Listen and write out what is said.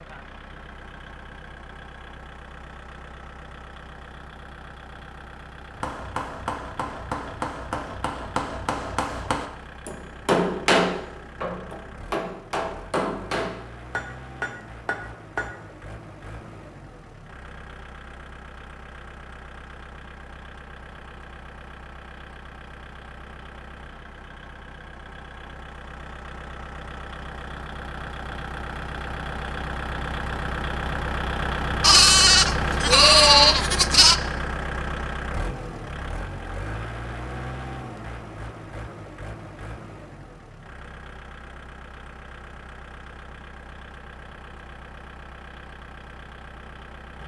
(no speech)